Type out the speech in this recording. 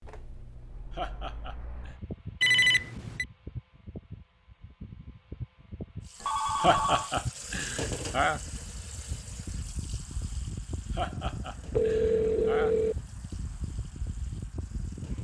(no speech)